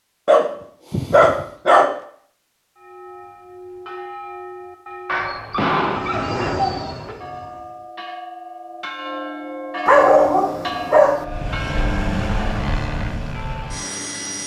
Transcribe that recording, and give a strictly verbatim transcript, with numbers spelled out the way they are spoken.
(no speech)